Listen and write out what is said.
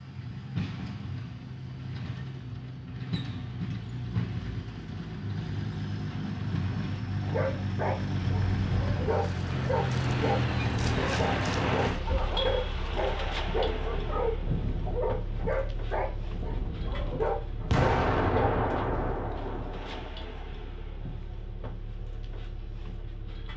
(no speech)